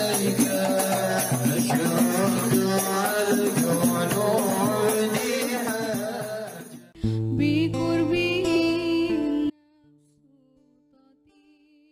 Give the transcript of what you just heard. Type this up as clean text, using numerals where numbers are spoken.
(no speech)